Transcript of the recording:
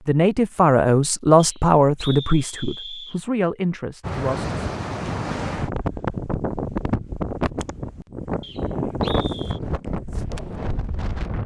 The native pharaohs lost power through the priesthood, whose real interest was